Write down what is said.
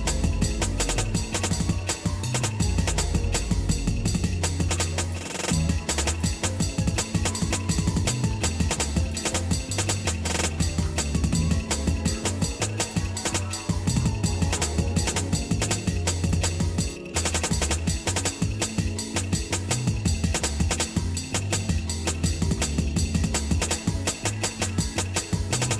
(no speech)